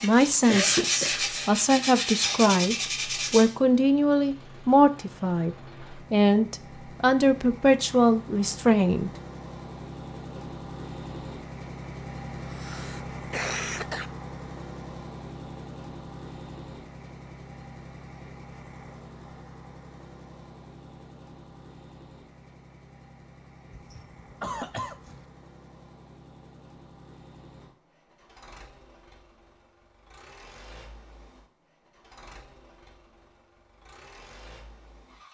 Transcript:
My senses, as I have described, were continually mortified and under perpetual restraint.